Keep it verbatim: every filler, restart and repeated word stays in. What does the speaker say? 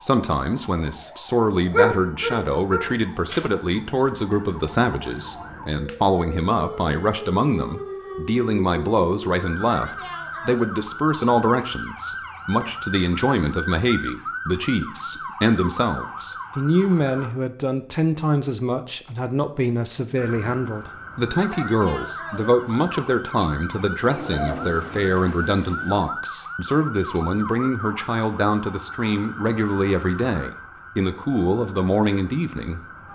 Sometimes, when this sorely battered shadow retreated precipitately towards a group of the savages, and following him up, I rushed among them, dealing my blows right and left, they would disperse in all directions, much to the enjoyment of Mehavi, the chiefs, and themselves. He knew men who had done ten times as much and had not been as severely handled. The Typee girls devote much of their time to the dressing of their fair and redundant locks. Observe this woman bringing her child down to the stream regularly every day, in the cool of the morning and evening,